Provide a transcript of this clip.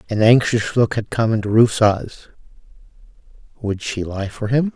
An anxious look had come into Ruth's eyes. Would she lie for him?